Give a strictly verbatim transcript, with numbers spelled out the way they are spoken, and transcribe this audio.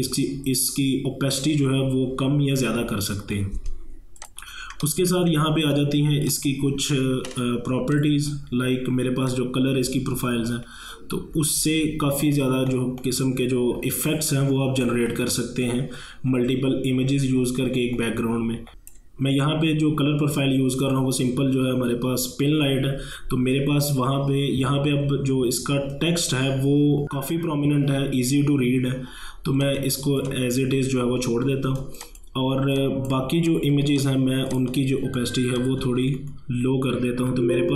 इसकी इसकी ओपेसिटी जो है वो कम या ज़्यादा कर सकते हैं। उसके साथ यहाँ पे आ जाती हैं इसकी कुछ प्रॉपर्टीज़, लाइक मेरे पास जो कलर इसकी प्रोफाइल्स हैं तो उससे काफ़ी ज़्यादा जो किस्म के जो इफ़ेक्ट्स हैं वो आप जनरेट कर सकते हैं मल्टीपल इमेजेस यूज़ करके एक बैकग्राउंड में। मैं यहाँ पे जो कलर प्रोफाइल यूज़ कर रहा हूँ वो सिंपल जो है हमारे पास पिन लाइट है, तो मेरे पास वहाँ पे यहाँ पे अब जो इसका टेक्स्ट है वो काफ़ी प्रोमिनेंट है, इजी टू रीड है, तो मैं इसको एज इट इज़ जो है वो छोड़ देता हूँ। और बाकी जो इमेजेस हैं मैं उनकी जो ओपेसिटी है वो थोड़ी लो कर देता हूँ, तो मेरे पास